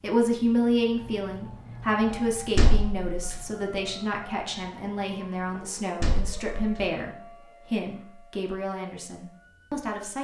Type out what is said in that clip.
It was a humiliating feeling, having to escape being noticed so that they should not catch him and lay him there on the snow and strip him bare. Him, Gabriel Anderson. Almost out of sight.